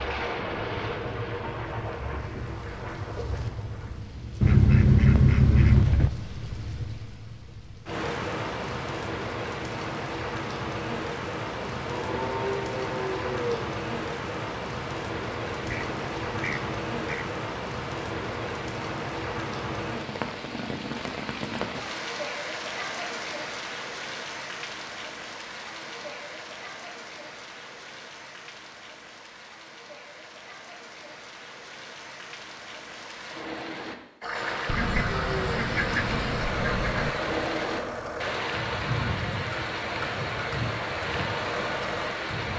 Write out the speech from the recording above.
(no speech)